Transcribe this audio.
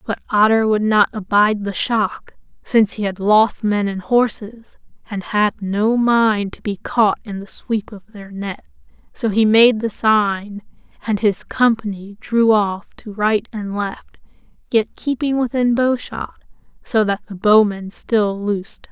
But Otter would not abide the shock, since he had lost men and horses, and had no mind to be caught in the sweep of their net. So he made the sign, and his company drew off to right and left, yet keeping within bowshot, so that the bowmen still loosed